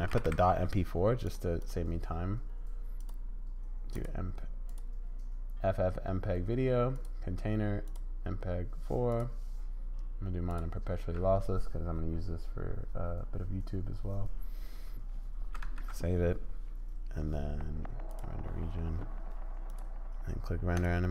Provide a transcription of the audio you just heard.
I put the .mp4 just to save me time. Do ffmpeg video container mpeg4. I'm gonna do mine in perpetually lossless because I'm gonna use this for a bit of YouTube as well. Save it, and then render region, and click render animation.